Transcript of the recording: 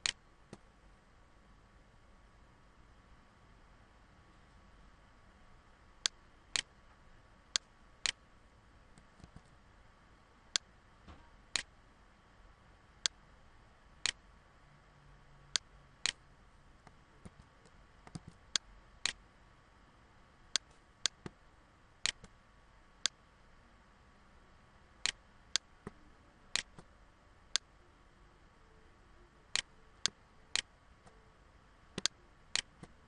(no speech)